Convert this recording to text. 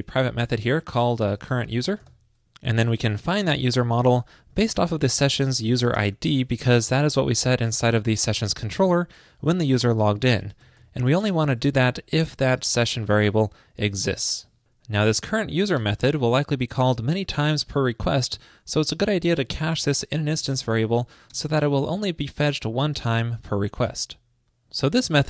private method here called current user. And then we can find that user model based off of the session's user ID, because that is what we set inside of the session's controller when the user logged in. And we only want to do that if that session variable exists. Now this current user method will likely be called many times per request, so it's a good idea to cache this in an instance variable so that it will only be fetched one time per request. So this method